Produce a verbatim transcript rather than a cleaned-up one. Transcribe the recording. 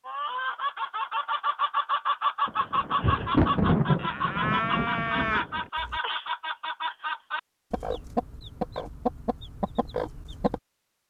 (no speech)